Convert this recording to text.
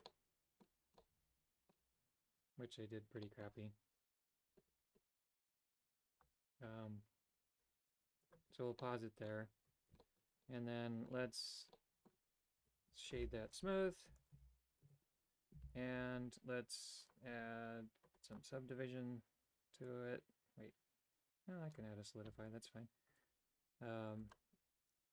which I did pretty crappy. So we'll pause it there. And then let's shade that smooth. And let's add some subdivision to it. Wait, no, I can add a solidify, that's fine.